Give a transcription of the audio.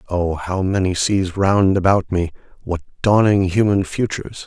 Oh, how many seas round about me, what dawning human futures!